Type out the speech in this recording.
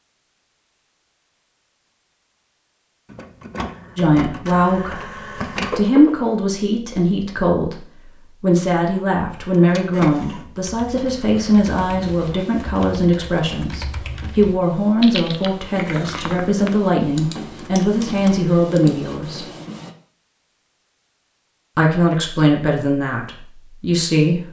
Giant: Rauk. To him cold was heat, and heat cold. When sad he laughed, when merry groaned. The sides of his face and his eyes were of different colors and expressions. He wore horns or a forked headdress to represent the lightning, and with his hands he hurled the meteors. I cannot explain it better than that. You see,